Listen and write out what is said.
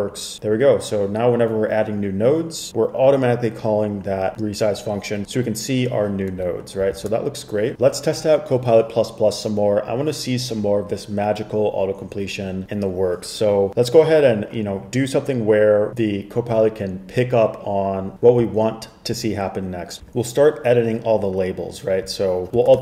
works. There we go. So now whenever we're adding new nodes, we're automatically calling that resize function so we can see our new nodes, right? So that looks great. Let's test out Copilot++ some more. I want to see some more of this magical auto completion in the works. So let's go ahead and, do something where the Copilot can pick up on what we want to see happen next. We'll start editing all the labels, right? So we'll